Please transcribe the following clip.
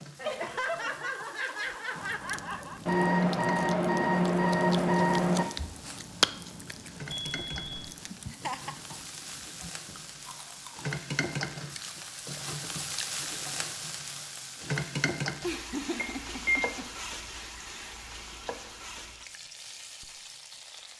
(no speech)